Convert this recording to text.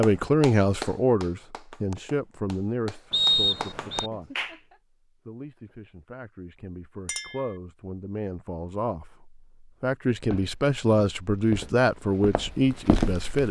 Have a clearinghouse for orders and ship from the nearest source of supply. The least efficient factories can be first closed when demand falls off. Factories can be specialized to produce that for which each is best fitted.